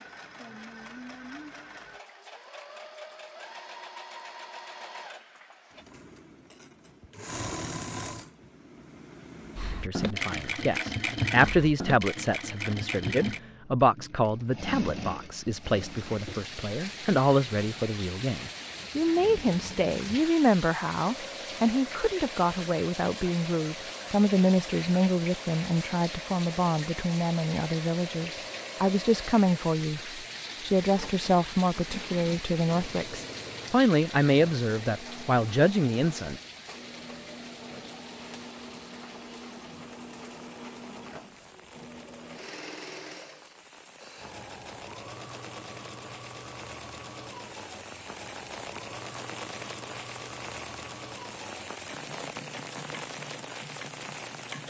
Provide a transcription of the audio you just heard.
Signifier. Yes. After these tablet sets have been distributed, a box called the tablet box is placed before the first player, and all is ready for the real game. You made him stay, you remember how, and he couldn't have got away without being rude. Some of the ministers mingled with them and tried to form a bond between them and the other villagers. I was just coming for you. She addressed herself more particularly to the Northwicks. Finally, I may observe that while judging the incense,